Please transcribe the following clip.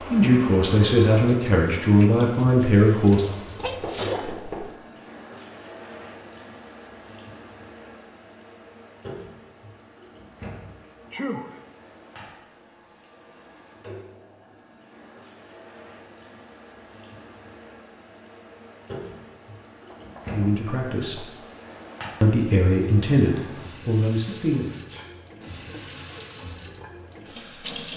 In due course they set out in a carriage drawn by a fine pair of horses. True. Into practice and the area intended for those things.